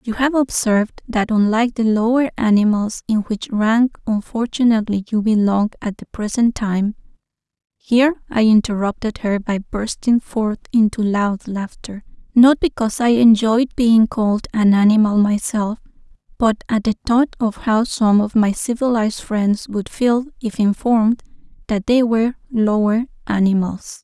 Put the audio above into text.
You have observed that unlike the lower animals in which rank unfortunately you belong at the present time, here I interrupted her by bursting forth into loud laughter, not because I enjoyed being called an animal myself, but at the thought of how some of my civilized friends would feel if informed that they were lower animals.